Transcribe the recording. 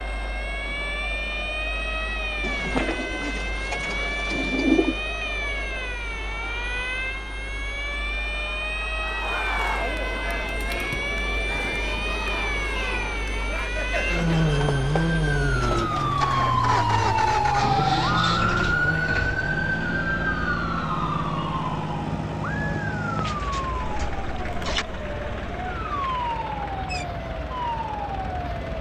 (no speech)